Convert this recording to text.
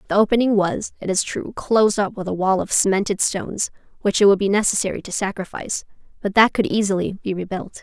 The opening was, it is true, closed up with a wall of cemented stones, which it would be necessary to sacrifice, but that could easily be rebuilt.